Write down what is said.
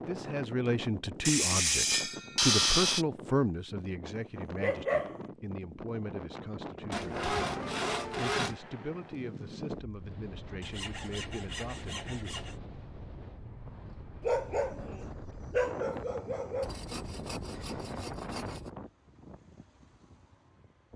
This has relation to two objects: to the personal firmness of the executive magistrate in the employment of his constitutional powers, and to the stability of the system of administration which may have been adopted under him.